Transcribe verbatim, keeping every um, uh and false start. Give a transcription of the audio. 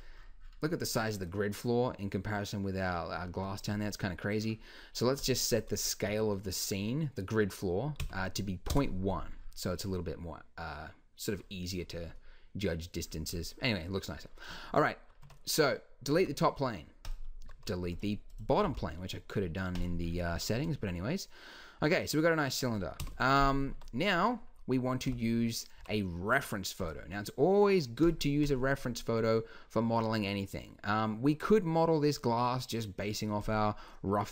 Look at the size of the grid floor in comparison with our, our glass down there. It's kind of crazy. So let's just set the scale of the scene, the grid floor, uh, to be zero point one. So it's a little bit more uh, sort of easier to judge distances. Anyway, it looks nicer. All right, so delete the top plane. Delete the bottom plane, which I could have done in the uh, settings, but anyways. Okay, so we've got a nice cylinder. Um, now we want to use a reference photo. Now, it's always good to use a reference photo for modeling anything. Um, we could model this glass just basing off our rough